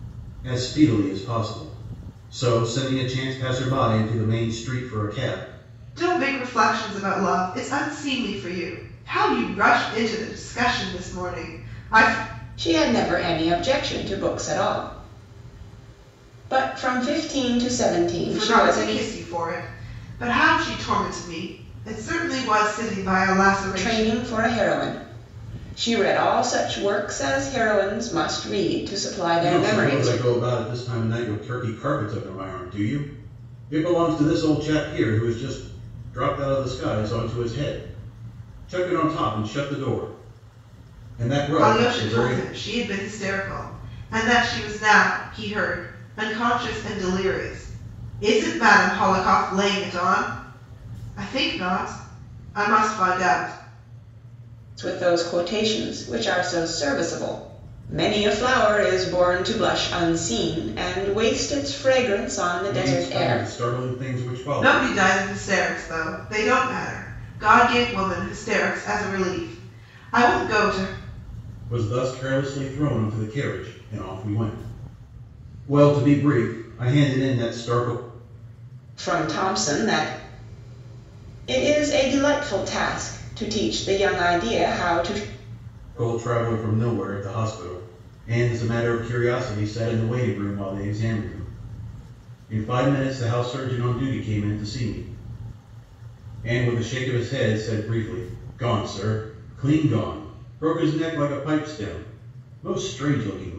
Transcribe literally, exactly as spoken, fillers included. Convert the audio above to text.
as speedily as possible. So, sending a chance passerby into the main street for a cab. Don't make reflections about love. It's unseemly for you. How you rushed into the discussion this morning. I've... She had never any objection to books at all. But from fifteen to seventeen, she was to kiss you for it. But how she tormented me. It certainly was sitting by a laceration. Training for a heroine. She read all such works as heroines must read to supply their memories. You don't go about it this time of night with turkey carpets under my arm, do you? It belongs to this old chap here who has just dropped out of the skies onto his head. Took it on top and shut the door. And that rug... Alyosha told very... him she had been hysterical, and that she was now, he heard, unconscious and delirious. Isn't Madame Holikov laying it on? I think not. I must find out. With those quotations, which are so serviceable. Many a flower is born to blush unseen, and waste its fragrance on the desert air. Startling things which follow. Nobody dies of hysterics, though. They don't matter. God gave woman hysterics as a relief. I won't go to her. Was thus carelessly thrown into the carriage, and off we went. Well, to be brief, I handed in that startled... From Thompson that it is a delightful task to teach the young idea how to... Old traveler from nowhere at the hospital, and as a matter of curiosity sat in the waiting room while they examined him. In five minutes the house surgeon on duty came in to see me, and with a shake of his head said briefly, "Gone, sir. Clean gone. Broke his neck like a pipe stem. Most strange looking